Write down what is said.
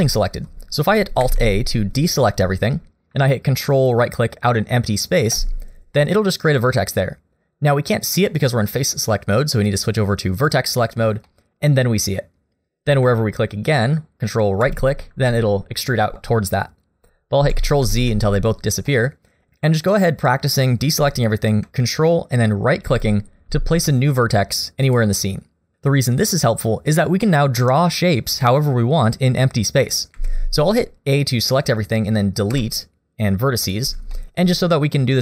selected. So if I hit Alt-A to deselect everything, and I hit Control right-click out an empty space, then it'll just create a vertex there. Now we can't see it because we're in face select mode, so we need to switch over to vertex select mode, and then we see it. Then wherever we click again, Control right-click, then it'll extrude out towards that. But I'll hit Control-Z until they both disappear, and just go ahead practicing deselecting everything, Control, and then right-clicking to place a new vertex anywhere in the scene. The reason this is helpful is that we can now draw shapes however we want in empty space. So I'll hit A to select everything and then delete and vertices, and just so that we can do this